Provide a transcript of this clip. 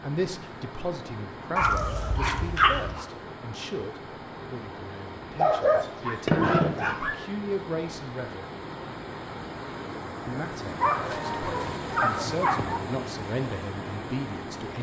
And this depositing of Craswell was to be the first, and should, according to their own intentions, be attended with a peculiar grace and reverence. The matter, that is to be, and certainly would not surrender him in obedience to